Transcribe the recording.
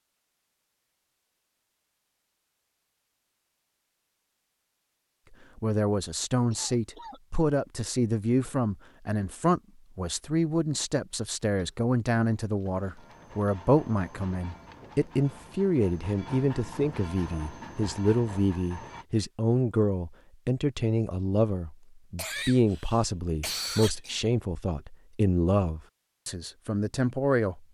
where there was a stone seat put up to see the view from, and in front was 3 wooden steps of stairs going down into the water, where a boat might come in. It infuriated him even to think of Vivi, his little Vivi, his own girl, entertaining a lover, being possibly, most shameful thought, in love. From the Temporio.